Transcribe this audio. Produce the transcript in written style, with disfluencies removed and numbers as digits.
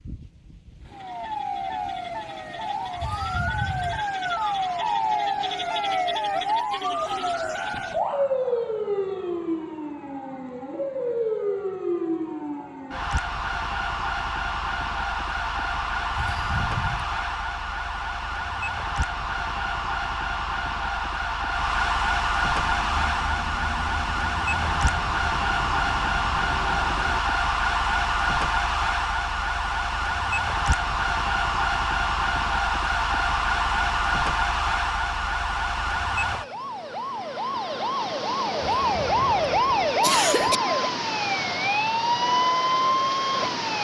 (no speech)